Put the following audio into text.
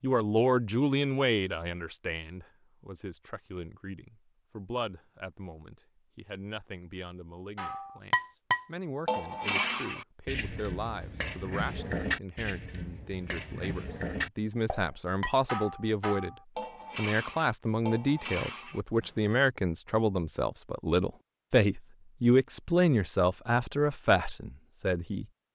"You are Lord Julian Wade, I understand," was his truculent greeting. For Blood, at the moment, he had nothing beyond a malignant glance. Many workmen, it is true, paid with their lives for the rashness inherent in these dangerous labors. These mishaps are impossible to be avoided, and they are classed among the details with which the Americans trouble themselves but little. "Faith, you explain yourself after a fashion," said he.